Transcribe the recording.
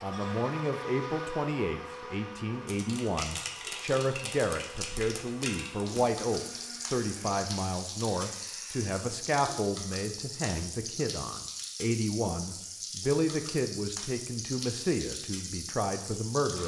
On the morning of April 28, 1881, Sheriff Garrett prepared to leave for White Oaks, 35 miles north, to have a scaffold made to hang the kid on. 81, Billy the Kid was taken to Mesilla to be tried for the murder